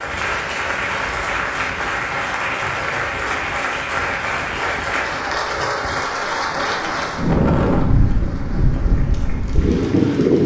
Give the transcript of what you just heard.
(no speech)